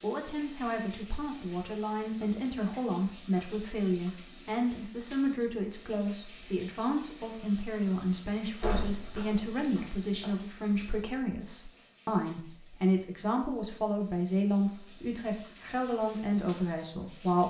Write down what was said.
All attempts, however, to pass the waterline and enter Holland met with failure, and as the summer drew to its close, the advance of Imperial and Spanish forces began to render the position of the French precarious. And its example was followed by Zeeland, Utrecht, Gelderland and Overijssel, while